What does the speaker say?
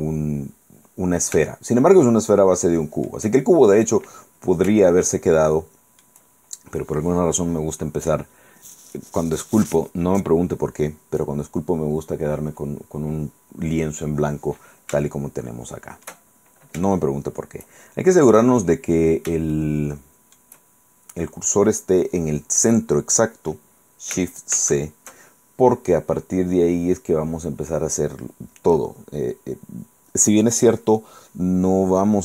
una esfera. Sin embargo, es una esfera a base de un cubo. Así que el cubo, de hecho, podría haberse quedado, pero por alguna razón me gusta empezar. Cuando esculpo, no me pregunte por qué, pero cuando esculpo me gusta quedarme con un lienzo en blanco, tal y como tenemos acá. No me pregunte por qué. Hay que asegurarnos de que el cursor esté en el centro exacto, Shift C, porque a partir de ahí es que vamos a empezar a hacer todo. Si bien es cierto, no vamos